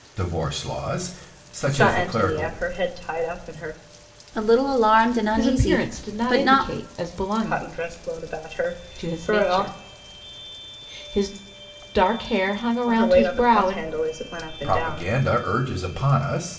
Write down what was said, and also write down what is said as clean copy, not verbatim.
divorce laws, such as the clerical. Her head tied up and her a little alarmed and uneasy, his appearance did not but indicate as belonging cotton dress blown about her to his nature. His dark hair hung around his brow. Propaganda urges upon us